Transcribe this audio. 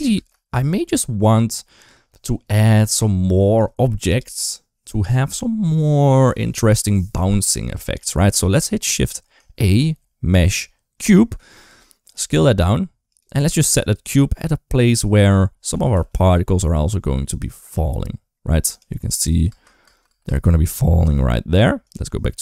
may just want to add some more objects to have some more interesting bouncing effects, right? So let's hit Shift A, Mesh, Cube, scale that down, and let's just set that cube at a place where some of our particles are also going to be falling, right? You can see they're going to be falling right there. Let's go back